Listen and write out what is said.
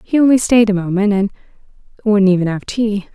He only stayed a moment and wouldn't even have tea.